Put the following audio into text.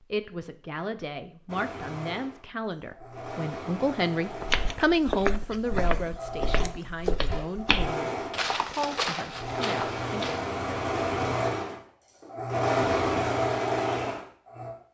It was a gala day marked on Nan's calendar when Uncle Henry, coming home from the railroad station behind the Roan canyon, called to her to come out and